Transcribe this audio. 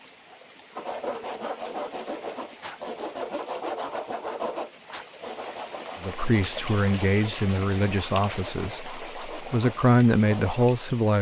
The priests who were engaged in their religious offices was a crime that made the whole civilized